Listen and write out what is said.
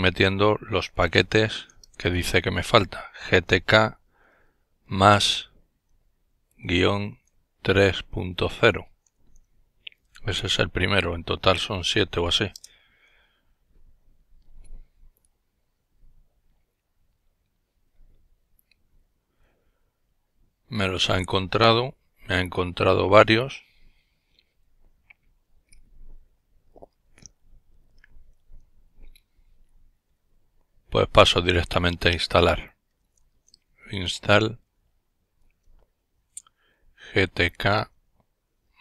metiendo los paquetes que dice que me falta. GTK más guión 3.0. Ese es el primero. En total son 7 o así. Me los ha encontrado. Me ha encontrado varios. Pues paso directamente a instalar. Install GTK